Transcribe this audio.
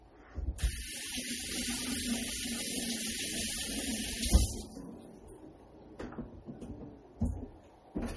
(no speech)